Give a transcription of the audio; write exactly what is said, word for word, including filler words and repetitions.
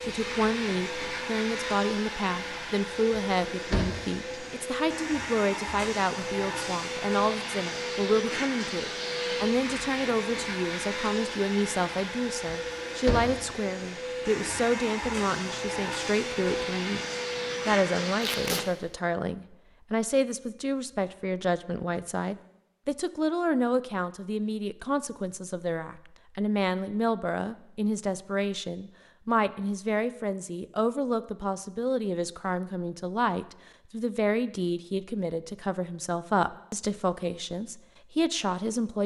She took one leap, clearing its body on the path, then flew ahead with winged feet. It's the height of your glory to fight it out with the old swamp and all that's in it, or we'll be coming to it, and then to turn it over to you as I promised you and meself I'd do, sir. She alighted squarely, but it was so damp and rotten she sank straight through it to her knees. That is unlikely, interrupted Tarling, and I say this with due respect for your judgment, Whiteside. They took little or no account of the immediate consequences of their act, and a man like Milburgh, in his desperation, might, in his very frenzy, overlook the possibility of his crime coming to light through the very deed he had committed to cover himself up. His defalcations, he had shot his employee